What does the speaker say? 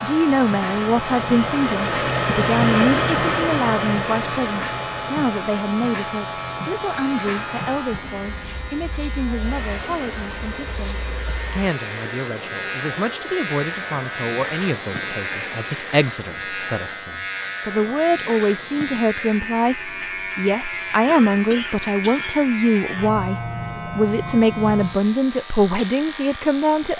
Do you know, Mary, what I've been thinking? He began immediately thinking aloud in his wife's presence, now that they had made it up. Little Andrew, her eldest boy, imitating his mother, followed her on tiptoe. A scandal, my dear Reginald, is as much to be avoided at Monaco or any of those places as at Exeter, let us say. But the word always seemed to her to imply, yes, I am angry, but I won't tell you why. Was it to make wine abundant at poor weddings he had come down to